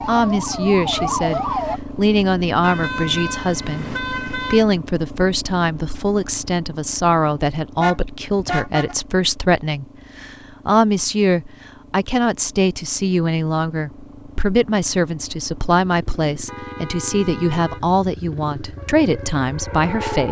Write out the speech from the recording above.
"Ah, monsieur," she said, leaning on the arm of Brigitte's husband, feeling for the first time the full extent of a sorrow that had all but killed her at its first threatening. "Ah, monsieur, I cannot stay to see you any longer. Permit my servants to supply my place, and to see that you have all that you want." Betrayed at times by her face,